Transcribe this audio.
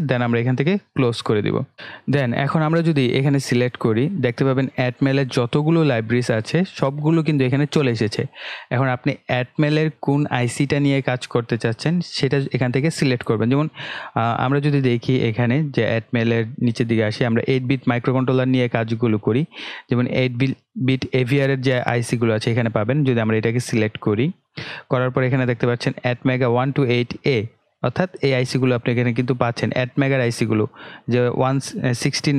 দেন আমরা এখান থেকে ক্লোজ করে দিব। দেন এখন আমরা যদি এখানে সিলেক্ট করি দেখতে পাবেন অ্যাডমেলের যতগুলো লাইব্রেরিজ আছে সবগুলো কিন্তু এখানে চলে এসেছে। এখন আপনি অ্যাডমেলের কোন আইসিটা নিয়ে কাজ করতে চাচ্ছেন সেটা এখান থেকে সিলেক্ট করবেন। যেমন আমরা যদি দেখি এখানে যে অ্যাডমেলের নিচের দিকে আসি, আমরা 8-বিট মাইক্রোকন্ট্রোলার নিয়ে কাজগুলো করি, যেমন 8-বিট এভিআরের যে আইসিগুলো আছে এখানে পাবেন। যদি আমরা এটাকে সিলেক্ট করার পর এখানে দেখতে পাচ্ছেন ATmega 128A, অর্থাৎ এই আইসিগুলো আপনি এখানে কিন্তু পাচ্ছেন। ATmega আইসিগুলো যে 116